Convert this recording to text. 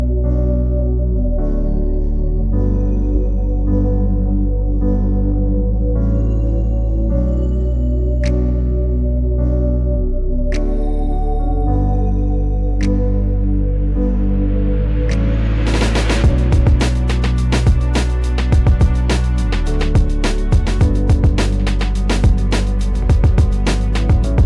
(no speech)